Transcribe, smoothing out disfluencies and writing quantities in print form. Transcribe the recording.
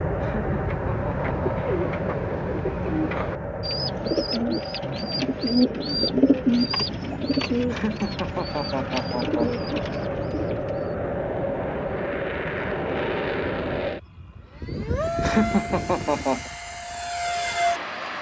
(no speech)